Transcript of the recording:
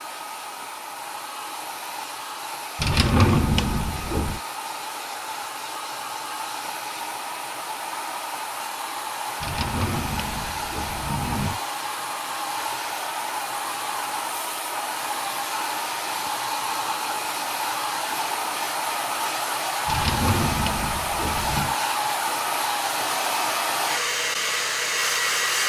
(no speech)